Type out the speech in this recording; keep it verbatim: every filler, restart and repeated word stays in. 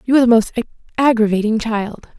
You are the most ag- aggravating child.